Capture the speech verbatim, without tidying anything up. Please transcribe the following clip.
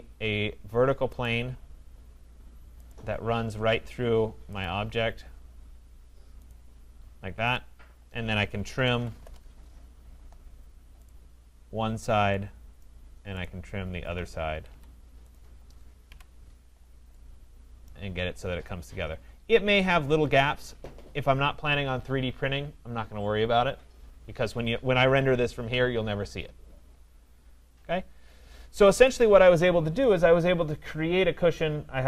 a vertical plane that runs right through my object, like that. And then I can trim one side, and I can trim the other side and get it so that it comes together. It may have little gaps. If I'm not planning on three D printing, I'm not going to worry about it, because when, you, when I render this from here, you'll never see it. Okay? So essentially what I was able to do is I was able to create a cushion. I